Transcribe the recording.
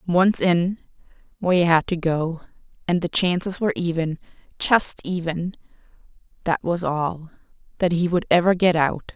Once in, we had to go, and the chances were even, just even. That was all, that he would ever get out.